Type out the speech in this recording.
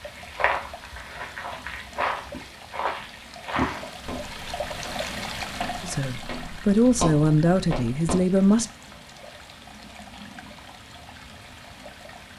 So, but also undoubtedly his labor must